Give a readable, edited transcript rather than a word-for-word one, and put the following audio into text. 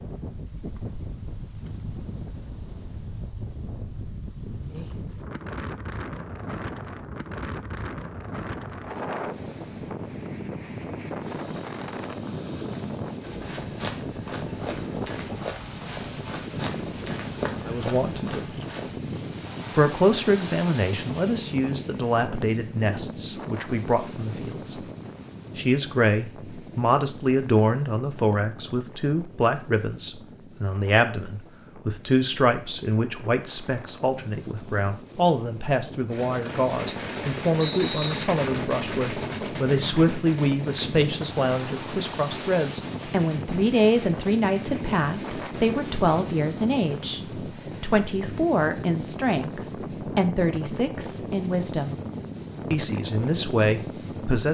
Okay. I was wont to do. For a closer examination let us use the dilapidated nests which we brought from the fields. She is gray, modestly adorned on the thorax with two black ribbons, and on the abdomen with two stripes in which white specks alternate with brown. All of them pass through the wire gauze and form a group on the summit of the brushwood, where they swiftly weave a spacious lounge of crisscross threads. And when 3 days and 3 nights had passed, they were 12 years in age, 24 in strength, and 36 in wisdom. Species in this way possess